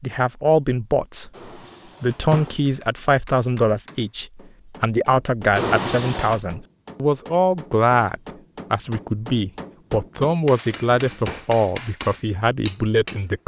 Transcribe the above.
They have all been bought. The turnkeys at $5,000 each and the outer guard at $7,000. I was all glad as we could be, but Tom was the gladdest of all because he had a bullet in the